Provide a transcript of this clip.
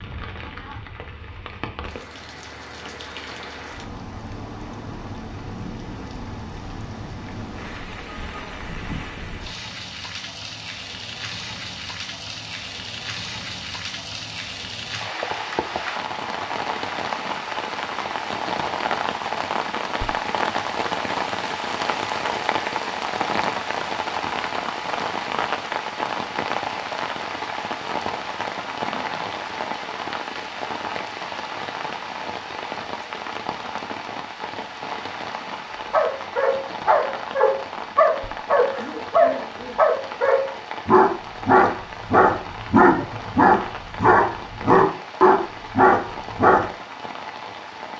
(no speech)